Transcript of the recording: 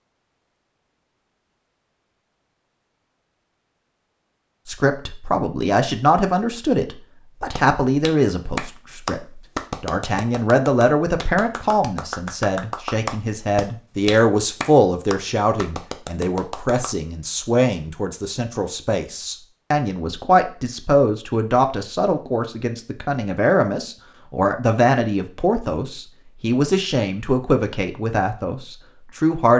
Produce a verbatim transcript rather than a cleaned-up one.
Script, probably I should not have understood it, but happily there is a postscript. D'Artagnan read the letter with apparent calmness, and said, shaking his head— The air was full of their shouting, and they were pressing and swaying towards the central space. D'Artagnan was quite disposed to adopt a subtle course against the cunning of Aramis, or the vanity of Porthos. He was ashamed to equivocate with Athos. True-hearted